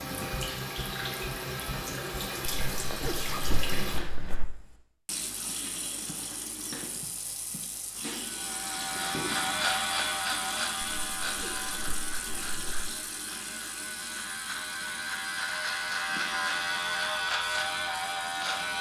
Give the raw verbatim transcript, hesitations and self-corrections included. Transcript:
(no speech)